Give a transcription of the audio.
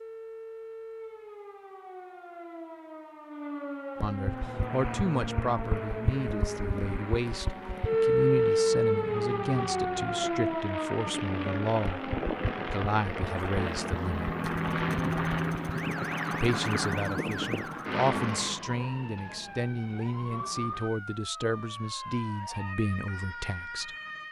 or too much property needlessly laid waste. The community sentiment was against a too strict enforcement of the law. Calliope had raised the limit. The patience of that official, often strained in extending leniency toward the disturbers' misdeeds, had been overtaxed.